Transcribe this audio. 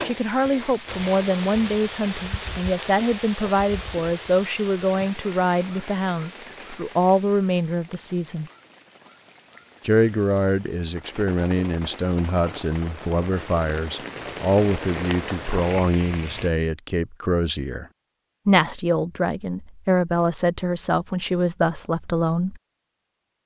She could hardly hope for more than one day's hunting, and yet that had been provided for as though she were going to ride with the hounds through all the remainder of the season. Jerry Garrard is experimenting in stone huts and blubber fires, all with a view to prolonging the stay at Cape Crozier. Nasty old dragon, Arabella said to herself when she was thus left alone.